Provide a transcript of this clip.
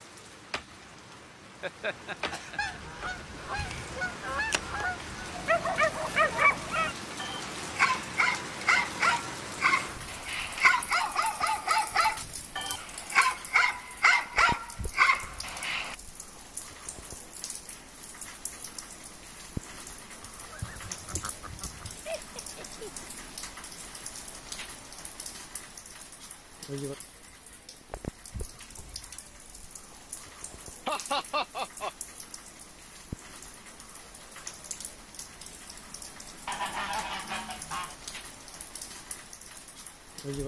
Thank you.